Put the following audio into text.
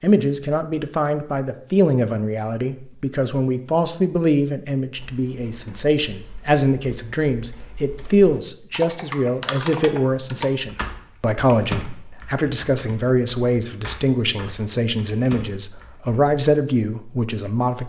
Images cannot be defined by the feeling of unreality, because when we falsely believe an image to be a sensation, as in the case of dreams, it feels just as real as if it were a sensation. Psychology, after discussing various ways of distinguishing sensations and images, arrives at a view which is a modification